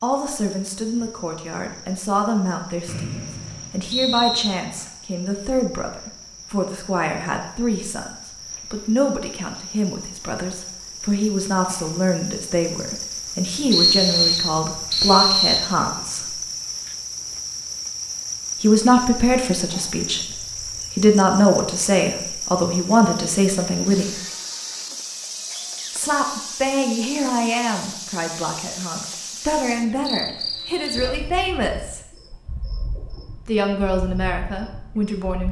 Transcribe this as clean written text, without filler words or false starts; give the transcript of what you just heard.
All the servants stood in the courtyard and saw them mount their steeds, and here by chance came the third brother, for the squire had 3 sons, but nobody counted him with his brothers, for he was not so learned as they were, and he was generally called Blockhead Hans. He was not prepared for such a speech. He did not know what to say, although he wanted to say something witty. "Slap, bang, here I am," cried Blockhead Hans. "Better and better. It is really famous." The young girls in America, winter-born and